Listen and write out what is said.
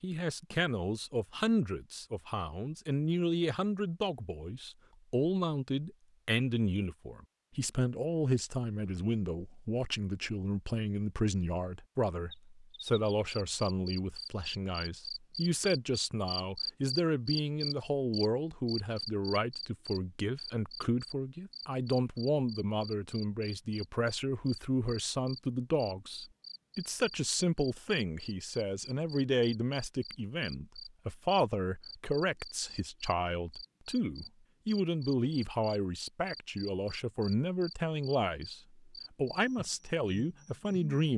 He has kennels of hundreds of hounds and nearly 100 dog boys, all mounted and in uniform. He spent all his time at his window, watching the children playing in the prison yard. "Brother," said Aloshar suddenly with flashing eyes, "you said just now, is there a being in the whole world who would have the right to forgive and could forgive? I don't want the mother to embrace the oppressor who threw her son to the dogs. It's such a simple thing," he says, "an everyday domestic event. A father corrects his child, too. You wouldn't believe how I respect you, Alosha, for never telling lies. Oh, I must tell you a funny dream